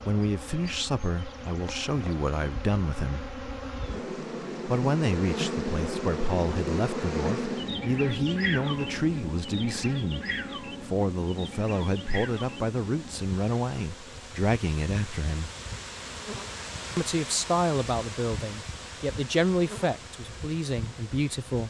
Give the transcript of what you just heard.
When we have finished supper, I will show you what I have done with him." But when they reached the place where Paul had left the dwarf, neither he nor the tree was to be seen, for the little fellow had pulled it up by the roots and run away, dragging it after him. Of style about the building, yet the general effect was pleasing and beautiful.